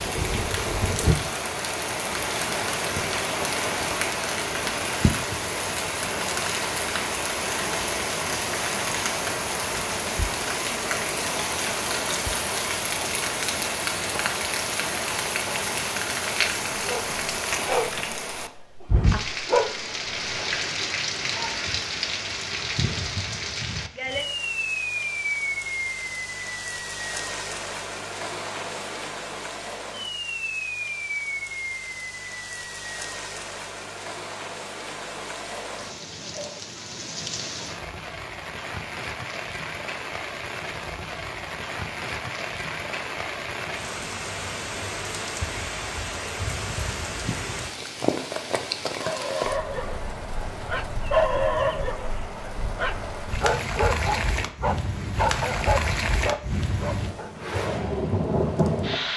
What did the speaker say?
(no speech)